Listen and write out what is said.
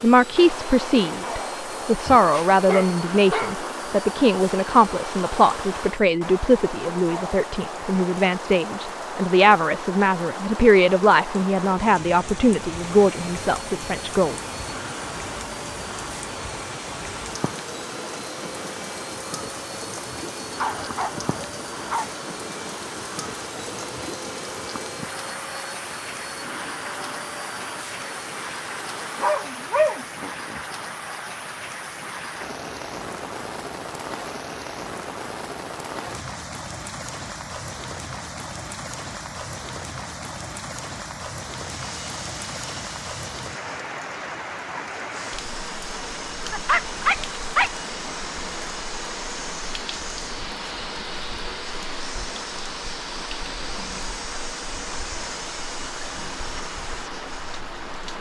The Marquise perceived, with sorrow rather than indignation, that the king was an accomplice in the plot which betrayed the duplicity of Louis XIII in his advanced age, and the avarice of Mazarin at a period of life when he had not had the opportunity of gorging himself with French gold.